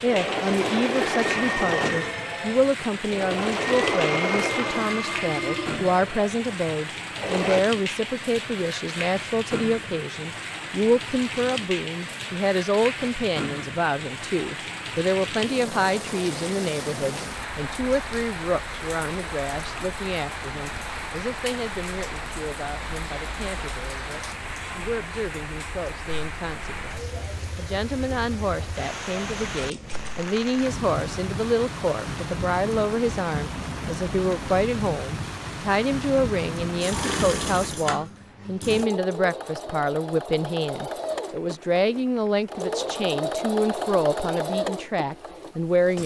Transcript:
If, on the eve of such departure, you will accompany our mutual friend, Mr. Thomas Travitt, to our present abode, and there reciprocate the wishes natural to the occasion, you will confer a boon. He had his old companions about him, too, for there were plenty of high trees in the neighborhood, and 2 or 3 rooks were on the grass looking after him, as if they had been written to about him by the Canterbury Rooks, who were observing him closely in consequence. A gentleman on horseback came to the gate, and leading his horse into the little court with the bridle over his arm, as if he were quite at home, tied him to a ring in the empty coach-house wall, and came into the breakfast parlor, whip in hand. It was dragging the length of its chain to and fro upon a beaten track, and wearing